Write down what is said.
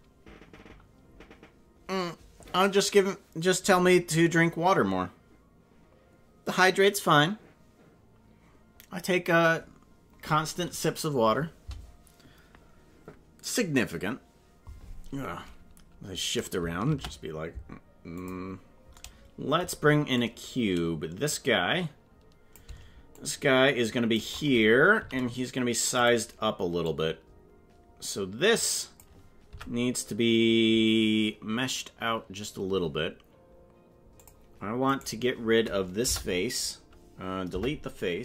I'll just tell me to drink water more. The hydrate's fine. I take constant sips of water. Significant. I shift around, just be like, let's bring in a cube. This guy is going to be here, and he's going to be sized up a little bit. So this needs to be meshed out just a little bit. I want to get rid of this face. Delete the face.